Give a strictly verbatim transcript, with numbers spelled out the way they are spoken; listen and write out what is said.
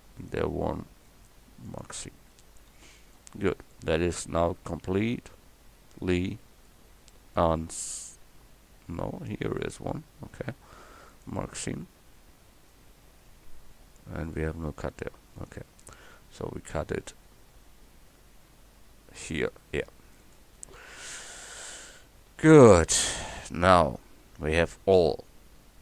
the one maxi. Good. That is now completely uns. No, here is one. Okay. Maxim. And we have no cut there. Okay. So we cut it here. Yeah. Good. Now we have all